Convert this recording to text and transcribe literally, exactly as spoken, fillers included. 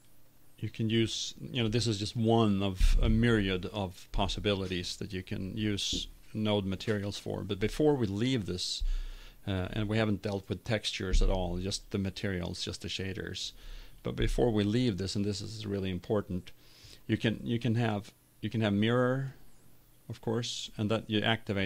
you can use, you know, this is just one of a myriad of possibilities that you can use node materials for. But before we leave this, uh, and we haven't dealt with textures at all, just the materials, just the shaders. But before we leave this, and this is really important, you can you can have you can have mirror, of course, and that you activate